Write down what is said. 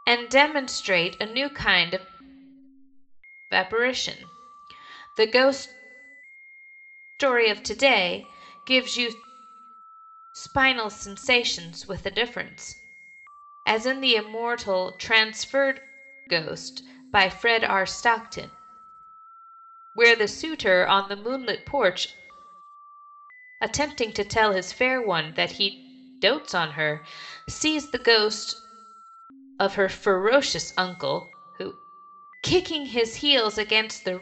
and demonstrate a new kind of apparition. The ghost story of today gives you spinal sensations with a difference. As in the immortal Transferred Ghost by Fred R. Stockton, where the suitor on the moonlit porch, attempting to tell his fair one that he dotes on her, sees the ghost of her ferocious uncle, who, kicking his heels against the